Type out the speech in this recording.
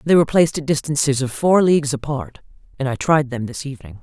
They were placed at distances of 4 leagues apart, and I tried them this evening.